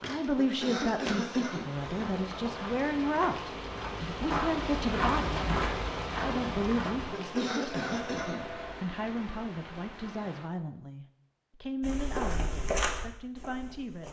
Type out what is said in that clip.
I believe she has got some secret or other that is just wearing her out. If we can't get to the bottom of it, I don't believe we could see Christmas. And Hiram Powlett wiped his eyes violently. Came in and out of it, expecting to find tea ready.